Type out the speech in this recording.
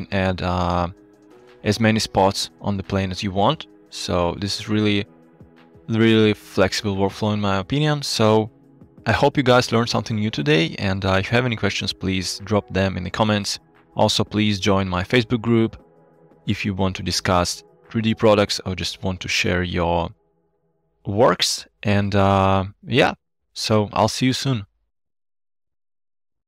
add as many spots on the plane as you want. So this is really flexible workflow in my opinion. So I hope you guys learned something new today, and if you have any questions, please drop them in the comments. Also, please join my Facebook group if you want to discuss 3D products or just want to share your works. And yeah, so I'll see you soon.